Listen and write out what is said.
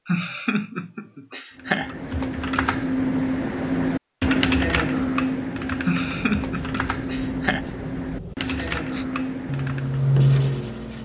(no speech)